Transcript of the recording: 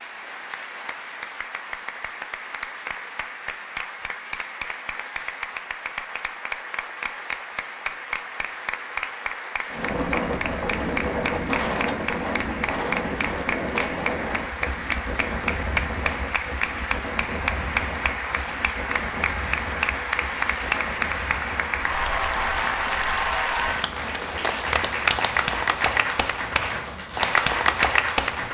(no speech)